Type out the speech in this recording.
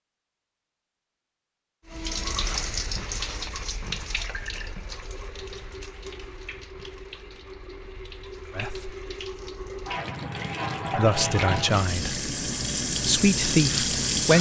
breath. Thus did I chide. Sweet thief,